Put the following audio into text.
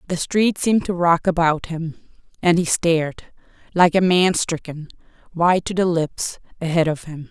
The street seemed to rock about him, and he stared, like a man stricken, white to the lips, ahead of him.